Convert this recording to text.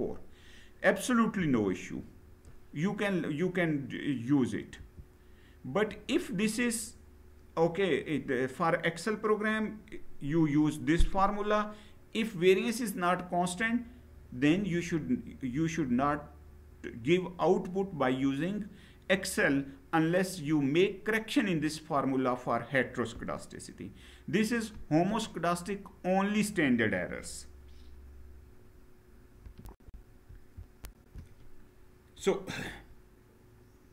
4. Absolutely no issue. You can use it. But if this is okay for Excel program, you use this formula. If variance is not constant, then you should not give output by using Excel unless you make correction in this formula for heteroscedasticity. This is homoscedastic only standard errors. So